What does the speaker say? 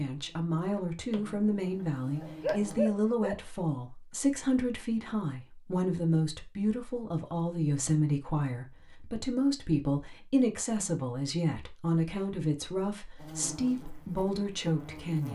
A mile or two from the main valley is the Illilouette Fall, 600 feet high, one of the most beautiful of all the Yosemite Choir, but to most people inaccessible as yet on account of its rough, steep, boulder-choked canyon.